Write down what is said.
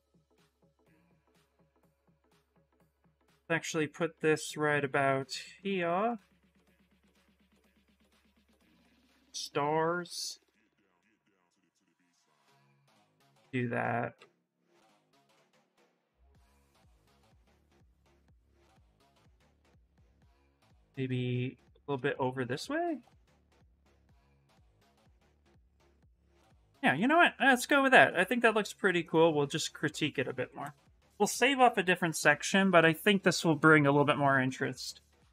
Actually put this right about here. Stars. Do that. Maybe a little bit over this way? Yeah, you know what? Let's go with that. I think that looks pretty cool. We'll just critique it a bit more. We'll save off a different section, but I think this will bring a little bit more interest